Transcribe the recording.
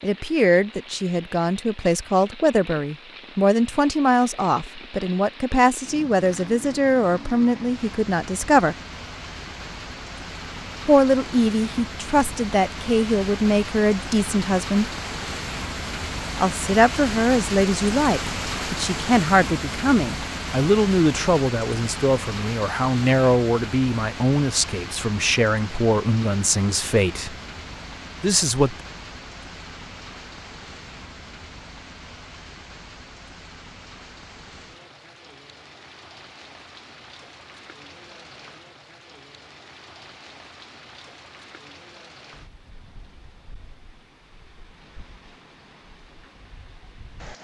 It appeared that she had gone to a place called Weatherbury, more than 20 miles off, but in what capacity, whether as a visitor or permanently, he could not discover. Poor little Evie, he trusted that Cahill would make her a decent husband. I'll sit up for her as late as you like, but she can hardly be coming. I little knew the trouble that was in store for me, or how narrow were to be my own escapes from sharing poor Ungan Singh's fate. This is what...